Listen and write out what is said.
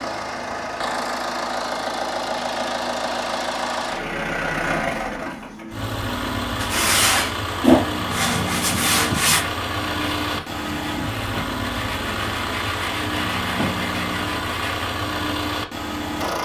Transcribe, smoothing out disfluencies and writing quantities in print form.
(no speech)